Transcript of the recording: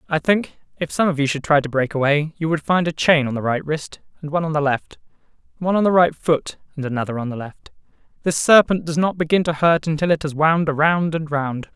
I think, if some of you should try to break away, you would find a chain on the right wrist and one on the left, one on the right foot and another on the left. This serpent does not begin to hurt until it has wound around and round.